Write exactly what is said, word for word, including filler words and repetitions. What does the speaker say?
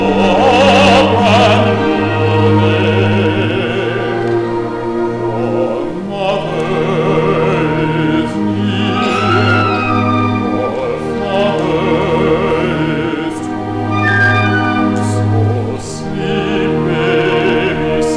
(no speech)